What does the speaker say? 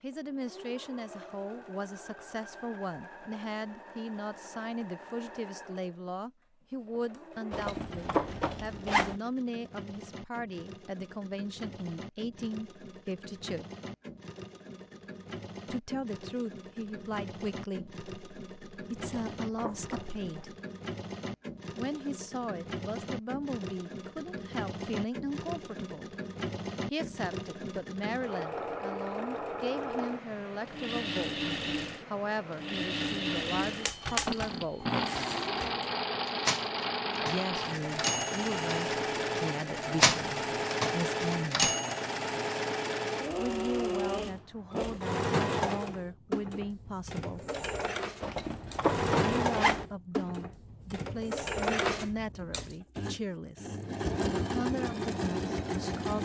His administration as a whole was a successful one, and had he not signed the fugitive slave law, he would undoubtedly have been the nominee of his party at the convention in 1852. To tell the truth, he replied quickly, "It's a love escapade." When he saw it, Buster Bumblebee couldn't help feeling uncomfortable. He accepted, but Maryland alone gave him her electoral vote. However, he received the largest popular vote. "Yes, you were right," he added bitterly. "Miss Anna. We knew well that to hold out much longer would be impossible. The light of dawn, the place looked unutterably cheerless. The thunder of the guns was called